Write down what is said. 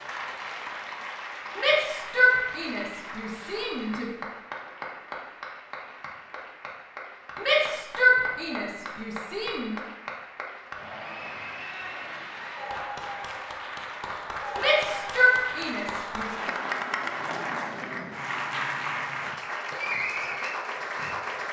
Mr. Penis, you seem to... Mr. Penis, you seem... Mr. Penis, you seem...